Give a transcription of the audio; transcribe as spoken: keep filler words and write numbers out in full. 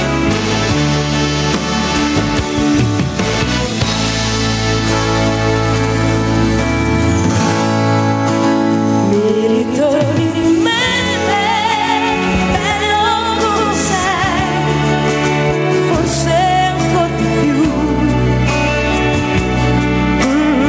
(no speech)